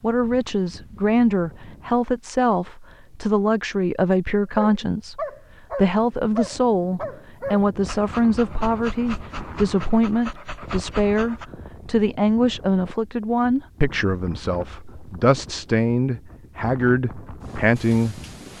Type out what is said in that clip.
What are riches, grandeur, health itself, to the luxury of a pure conscience, the health of the soul, and what the sufferings of poverty, disappointment, despair, to the anguish of an afflicted one? Picture of himself, dust-stained, haggard, panting,